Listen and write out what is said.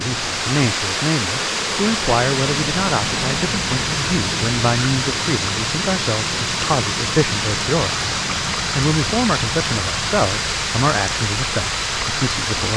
namely, to inquire whether we did not occupy different points of view when by means of freedom we think ourselves posit efficient a priori, and when we form our conception of ourselves from our actions and effects, as we see before